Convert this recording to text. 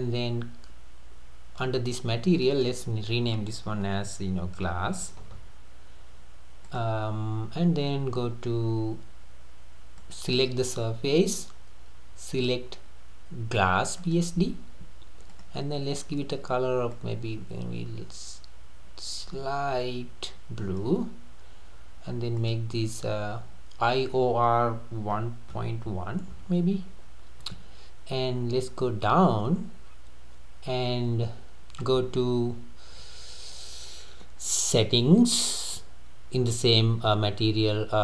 then under this material, let's rename this one as glass, and then go to select the surface, select glass PSD, and then let's give it a color of maybe slight blue, and then make this IOR 1.1 maybe, and let's go down and go to settings in the same material